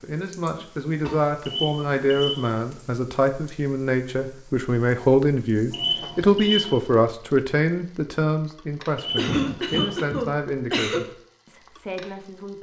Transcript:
Inasmuch as we desire to form an idea of man as a type of human nature which we may hold in view, it will be useful for us to retain the terms in question in the sense I have indicated.